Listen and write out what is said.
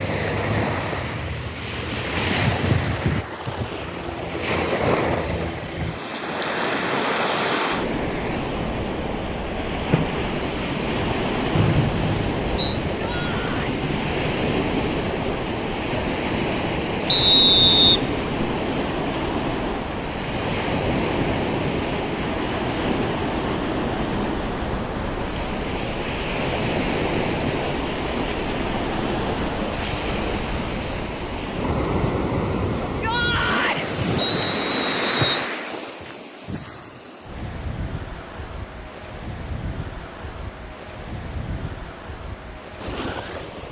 (no speech)